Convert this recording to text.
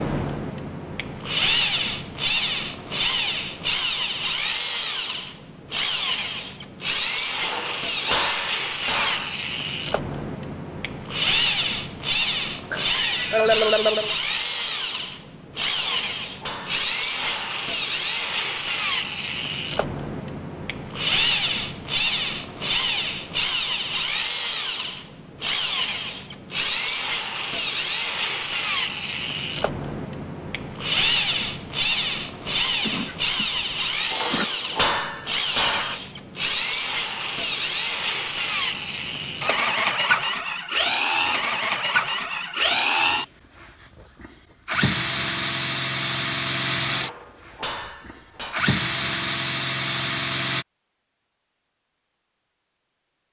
(no speech)